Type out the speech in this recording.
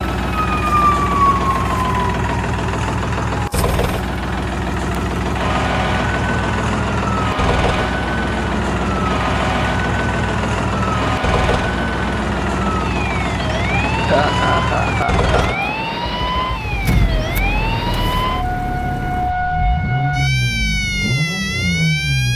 (no speech)